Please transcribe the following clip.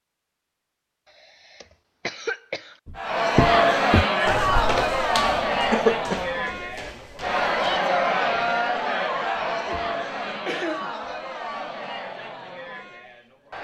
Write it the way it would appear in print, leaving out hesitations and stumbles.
(no speech)